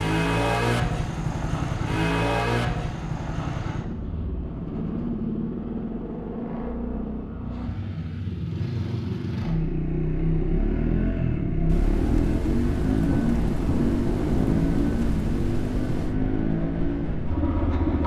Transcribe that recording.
(no speech)